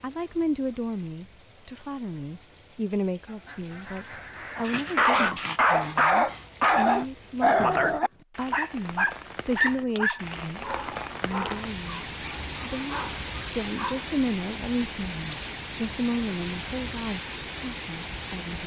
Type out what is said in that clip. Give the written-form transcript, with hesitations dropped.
I'd like men to adore me, to flatter me, even to make love to me, but I will never give myself to anyone. And I love them. I love them. The humiliation of it. I adore you. Then, just a minute, let me see you. Just a moment in my whole life. Just